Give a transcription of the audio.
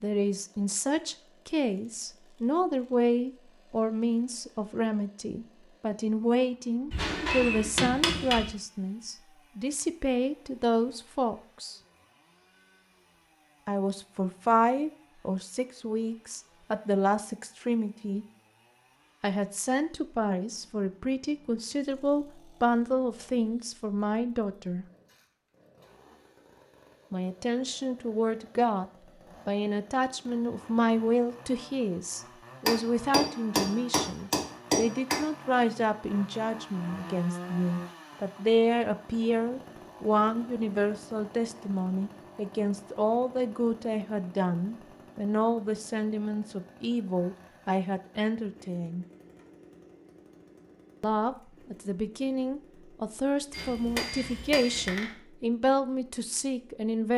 There is in such case no other way or means of remedy, but in waiting till the Sun of Righteousness dissipate those fogs. I was for 5 or 6 weeks at the last extremity. I had sent to Paris for a pretty considerable bundle of things for my daughter. My attention toward God, by an attachment of my will to His, was without intermission. They did not rise up in judgment against me, but there appeared one universal testimony against all the good I had done and all the sentiments of evil I had entertained. Love, at the beginning, a thirst for mortification, impelled me to seek and invest